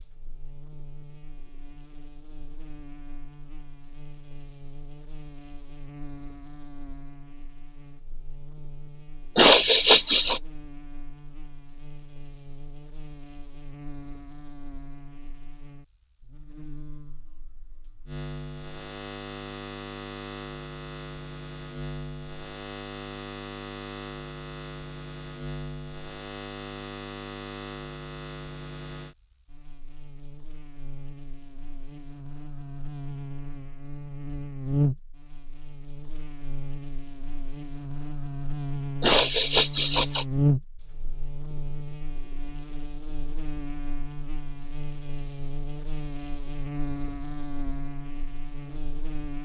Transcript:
(no speech)